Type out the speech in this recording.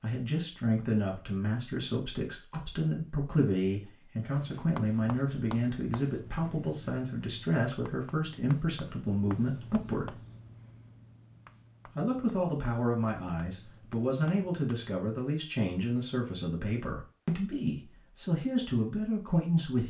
I had just strength enough to master Soap stick's obstinate proclivity, and consequently my nerves began to exhibit palpable signs of distress with her first imperceptible movement upward. I looked with all the power of my eyes, but was unable to discover the least change in the surface of the paper. "To be, so here's to a better acquaintance with